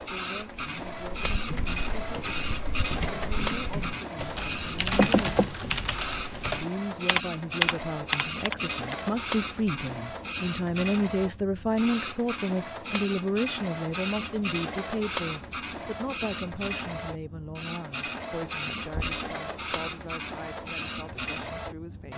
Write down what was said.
그래서 이제 means whereby his labour powers can be exercised must be freedom. In time and any days the refinement, thoughtfulness, and deliberation of labour must indeed be paid for, but not by compulsion to labour long hours. Poison Charlie's tongue, bawled his eyes wide, and then he felt a blushing through his face.